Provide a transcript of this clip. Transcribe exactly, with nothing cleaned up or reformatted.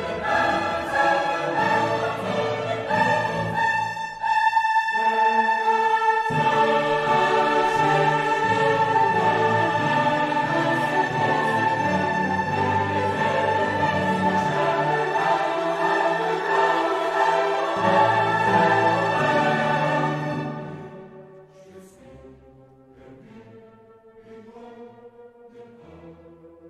(no speech)